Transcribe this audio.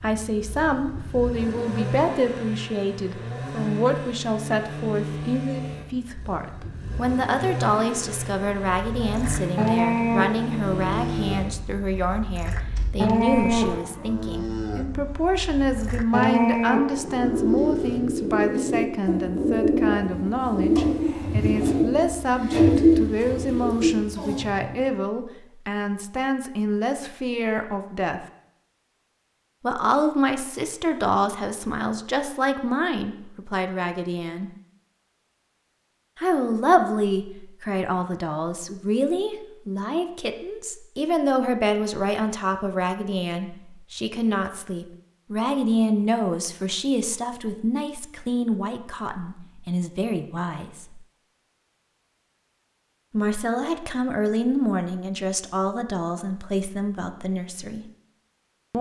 I say some, for they will be better appreciated from what we shall set forth in the 5th part. When the other dollies discovered Raggedy Ann sitting there, running her rag hands through her yarn hair, they knew she was thinking. In proportion as the mind understands more things by the 2nd and 3rd kind of knowledge, it is less subject to those emotions which are evil and stands in less fear of death. Well, all of my sister dolls have smiles just like mine, replied Raggedy Ann. How lovely, cried all the dolls. Really? Live kittens? Even though her bed was right on top of Raggedy Ann, she could not sleep. Raggedy Ann knows, for she is stuffed with nice, clean, white cotton and is very wise. Marcella had come early in the morning and dressed all the dolls and placed them about the nursery.